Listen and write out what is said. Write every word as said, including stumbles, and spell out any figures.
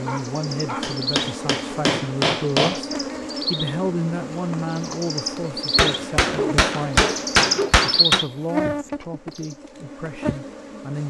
only one head for the better satisfaction of his glorious. He beheld in that one man all the forces he had set at defiance, the force of law, property, oppression, and